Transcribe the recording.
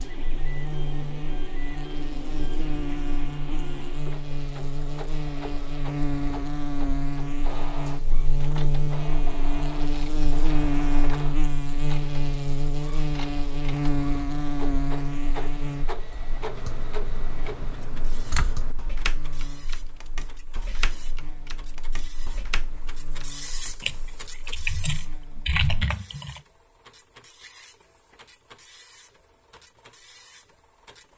(no speech)